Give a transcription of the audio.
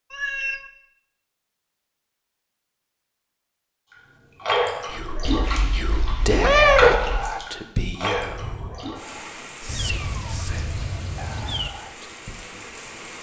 You dare to be you.